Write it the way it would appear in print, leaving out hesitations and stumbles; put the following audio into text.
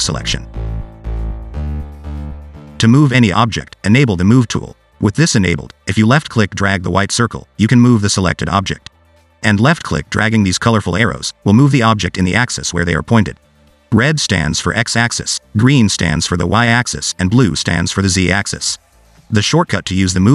selection. To move any object, enable the Move tool. With this enabled, if you left-click drag the white circle, you can move the selected object. And left-click dragging these colorful arrows will move the object in the axis where they are pointed. Red stands for X-axis, green stands for the Y-axis, and blue stands for the Z-axis. The shortcut to use the Move